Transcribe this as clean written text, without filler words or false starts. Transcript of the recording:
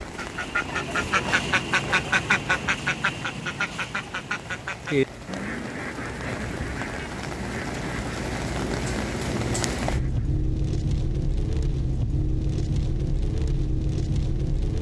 (no speech)